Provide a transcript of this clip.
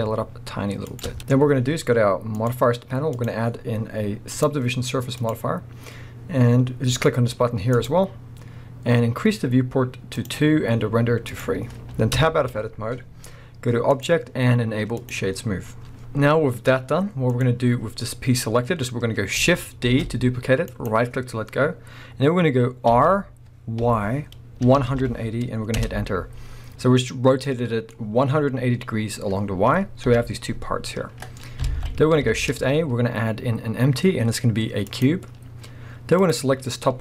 scale it up a tiny little bit. Then what we're going to do is go to our modifiers panel. We're going to add in a subdivision surface modifier, and just click on this button here as well, and increase the viewport to 2 and the render to 3. Then tab out of edit mode, go to object and enable shade smooth. Now with that done, what we're going to do with this piece selected is we're going to go Shift D to duplicate it, right click to let go, and then we're going to go R, Y, 180, and we're going to hit enter. So we just rotated it 180 degrees along the Y, so we have these two parts here. Then we're going to go Shift A, we're going to add in an empty, and it's going to be a cube. Then we're going to select this top